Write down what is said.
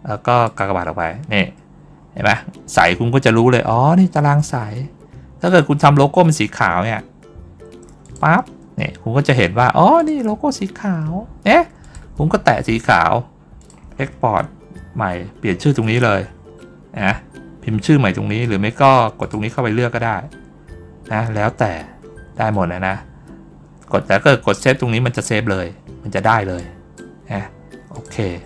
แล้วก็กากบาทออกไปนี่เห็นไหมใสคุณก็จะรู้เลยอ๋อนี่ตารางใสถ้าเกิดคุณทำโลโก้เป็นสีขาวเนี่ยปั๊บเนี่ยคุณก็จะเห็นว่าอ๋อนี่โลโก้สีขาวเนี่ยคุณก็แตะสีขาว Export ใหม่เปลี่ยนชื่อตรงนี้เลยนะพิมพ์ชื่อใหม่ตรงนี้หรือไม่ก็กดตรงนี้เข้าไปเลือกก็ได้นะแล้วแต่ได้หมดนะกดแต่ก็กดเซฟตรงนี้มันจะเซฟเลยมันจะได้เลยนะโอเค